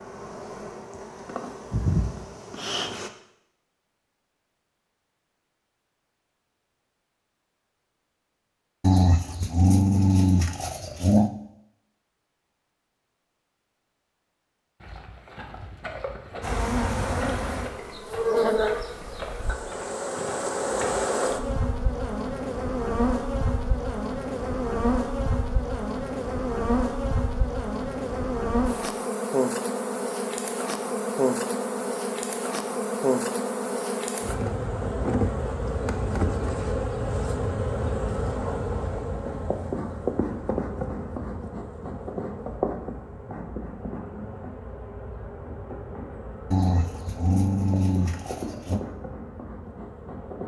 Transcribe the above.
(no speech)